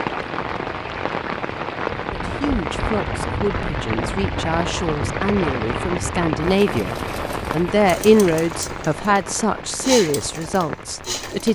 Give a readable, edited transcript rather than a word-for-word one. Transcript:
Huge flocks of wood pigeons reach our shores annually from Scandinavia, and their inroads have had such serious results that